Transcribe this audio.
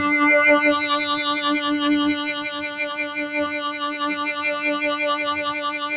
(no speech)